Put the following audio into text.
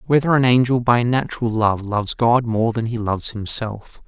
Whether an angel by natural love loves God more than he loves himself,